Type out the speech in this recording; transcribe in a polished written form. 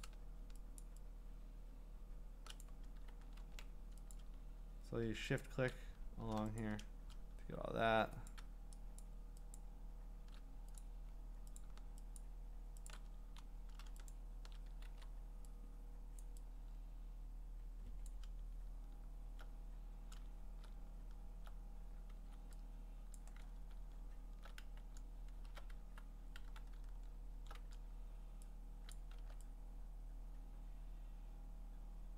So you shift click along here to get all that.